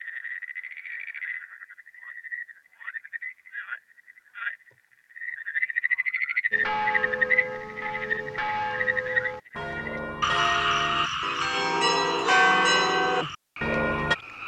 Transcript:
(no speech)